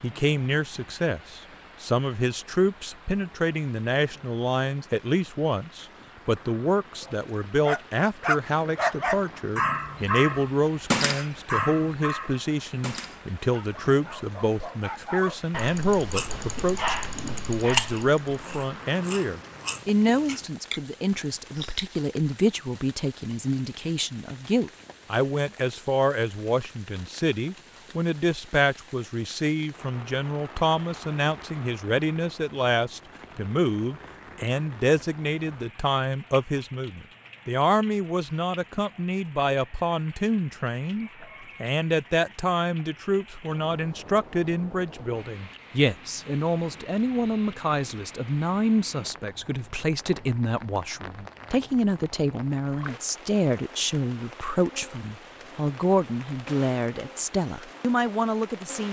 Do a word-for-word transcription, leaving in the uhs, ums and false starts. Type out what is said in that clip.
he came near success, some of his troops penetrating the National lines at least once, but the works that were built after Halleck's departure enabled Rosecrans to hold his position until the troops of both McPherson and Hurlbut approached towards the rebel front and rear. In no instance could the interest of a particular individual be taken as an indication of guilt. I went as far as Washington City, when a dispatch was received from General Thomas announcing his readiness at last to move, and designated the time of his movement. The army was not accompanied by a pontoon train, and at that time the troops were not instructed in bridge building. Yes, and almost anyone on Mackay's list of nine suspects could have placed it in that washroom. Taking another table, Marilyn stared at Shirley reproachfully, while Gordon had glared at Stella. You might want to look at the scene